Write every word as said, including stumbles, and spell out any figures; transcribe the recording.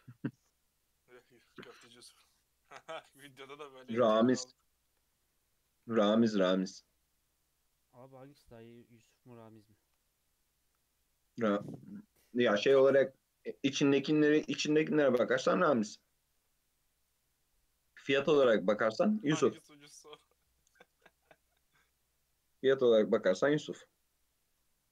Köfteci Yusuf. Videoda da böyle. Ramiz. Ramiz Ramiz. Abi hangisi daha iyi, Yusuf mu Ramiz mi? Ya, ya şey olarak içindekileri içindekilere bakarsan Ramiz. Fiyat olarak bakarsan Yusuf. Fiyat olarak bakarsan Yusuf.